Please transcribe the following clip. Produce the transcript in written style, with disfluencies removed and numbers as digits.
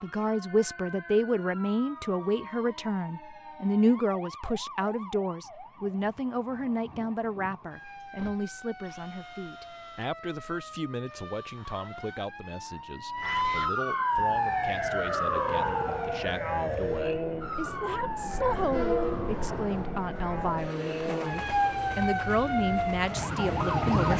The guards whispered that they would remain to await her return, and the new girl was pushed out of doors with nothing over her nightgown but a wrapper and only slippers on her feet. After the first few minutes of watching Tom click out the messages, the little throng of castaways that had gathered about the shack moved away. "Is that so?" exclaimed Aunt Elvira with delight, and the girl named Madge Steele looked them over